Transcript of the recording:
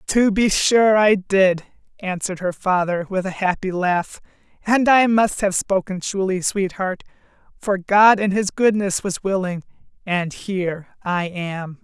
"To be sure I did," answered her father with a happy laugh. "And I must have spoken truly, sweetheart, for God in his goodness was willing, and here I am."